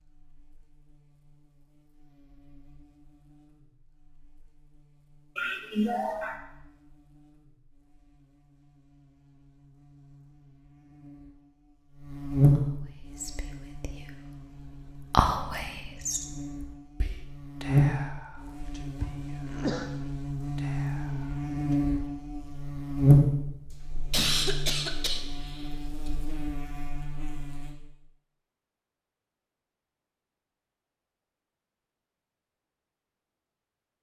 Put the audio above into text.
Always be with you. Always. Dare to be you. Dare.